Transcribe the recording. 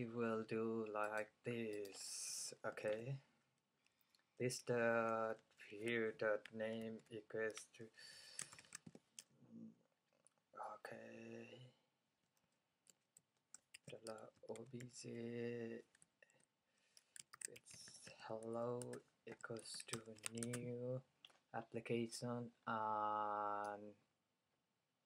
We will do like this. Okay, this the here the name equals to okay obj it's hello equals to new application and